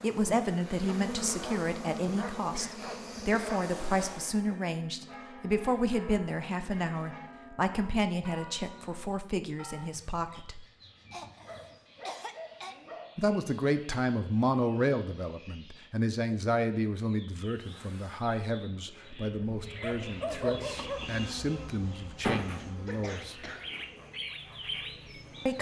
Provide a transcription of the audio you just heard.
It was evident that he meant to secure it at any cost. Therefore, the price was soon arranged, and before we had been there half an hour, my companion had a check for 4 figures in his pocket. That was the great time of monorail development, and his anxiety was only diverted from the high heavens by the most urgent threats and symptoms of change in the lowest.